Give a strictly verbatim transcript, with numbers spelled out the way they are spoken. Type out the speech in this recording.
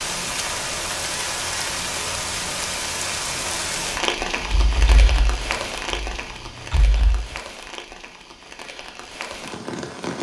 (no speech)